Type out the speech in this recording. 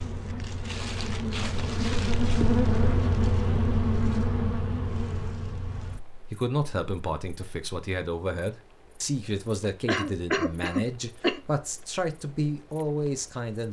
He could not help imparting to fix what he had overheard. The secret was that Katie didn't manage, but tried to be always kind and